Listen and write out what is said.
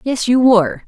Yes, you were.